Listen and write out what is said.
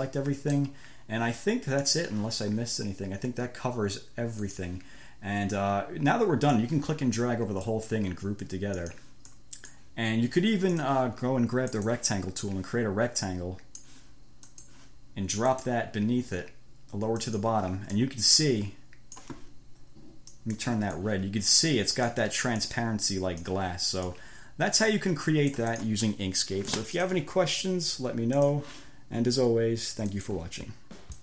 select everything, and I think that's it unless I missed anything. I think that covers everything. And now that we're done, you can click and drag over the whole thing and group it together. And you could even go and grab the rectangle tool and create a rectangle and drop that beneath it, lower to the bottom, and you can see, let me turn that red, you can see it's got that transparency like glass. So that's how you can create that using Inkscape. So if you have any questions, let me know, and as always, thank you for watching.